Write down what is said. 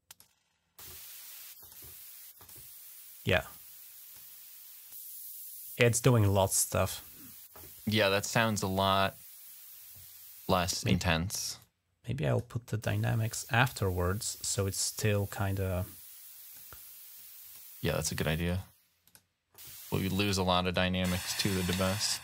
Yeah. It's doing lots of stuff. Yeah, that sounds a lot less intense. Maybe I'll put the dynamics afterwards, so it's still kind of... Yeah, that's a good idea. Well, we lose a lot of dynamics to the best.